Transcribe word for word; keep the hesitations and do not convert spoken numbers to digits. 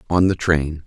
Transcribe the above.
on the train.